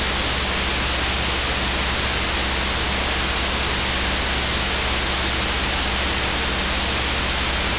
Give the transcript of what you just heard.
(no speech)